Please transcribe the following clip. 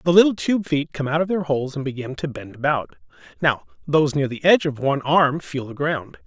The little tube feet come out of their holes and begin to bend about. Now, those near the edge of one arm feel the ground.